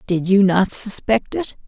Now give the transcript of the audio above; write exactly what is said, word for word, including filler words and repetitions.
Did you not suspect it?